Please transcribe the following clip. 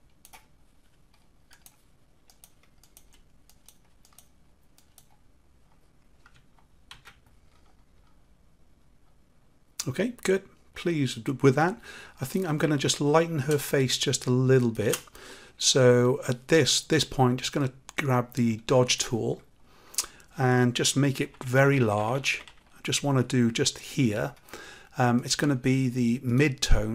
Okay, good. Pleased with that. I think I'm going to just lighten her face just a little bit. So at this point, just going to grab the dodge tool and just make it very large. I just want to do just here. It's going to be the mid-tone.